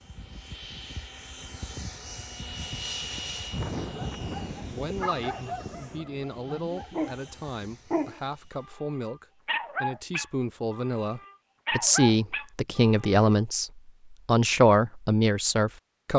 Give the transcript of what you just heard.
When light, beat in a little at a time, a half cupful milk, and a teaspoonful vanilla. At sea, the king of the elements. On shore, a mere surf.